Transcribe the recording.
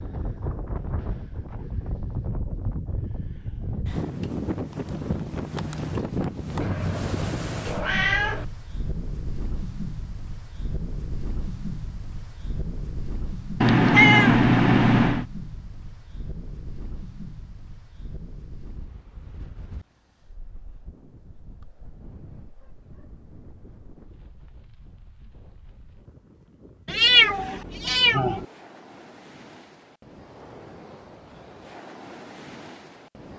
(no speech)